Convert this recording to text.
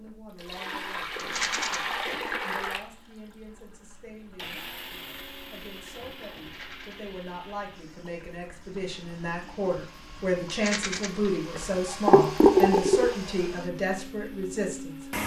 one along the way. And the loss the Indians had sustained had been so heavy that they were not likely to make an expedition in that quarter, where the chances of booty were so small and the certainty of a desperate resistance